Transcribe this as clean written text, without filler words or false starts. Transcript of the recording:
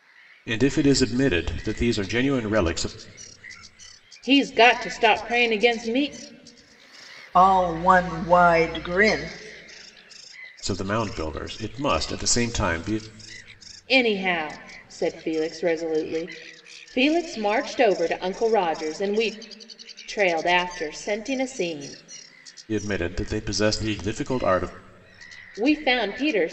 And if it is admitted that these are genuine relics of... He's got to stop praying against me. All one wide grin. ...of the mound builders, it must, at the same time, be... Anyhow, said Felix resolutely. Felix marched over to Uncle Roger's, and we trailed after, scenting a scene. He admitted that they possessed the difficult art of... We found Peter